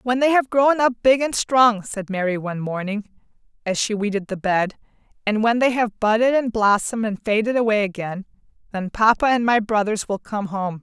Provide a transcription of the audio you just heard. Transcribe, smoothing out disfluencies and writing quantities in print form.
"When they have grown up big and strong," said Mary one morning, as she weeded the bed, "and when they have budded and blossomed and faded away again, then Papa and my brothers will come home.